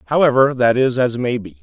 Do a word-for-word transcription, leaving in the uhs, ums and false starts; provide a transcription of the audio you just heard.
However, that is as it may be.